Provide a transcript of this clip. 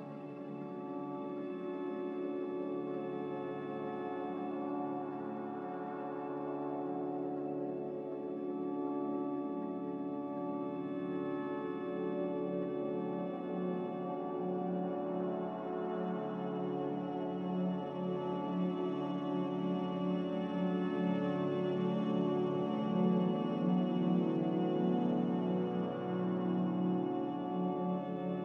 (no speech)